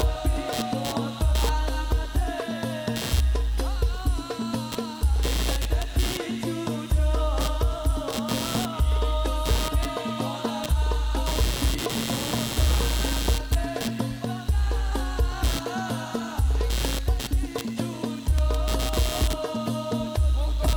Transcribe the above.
(no speech)